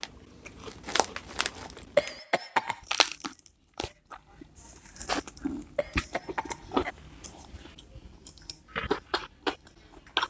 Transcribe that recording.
(no speech)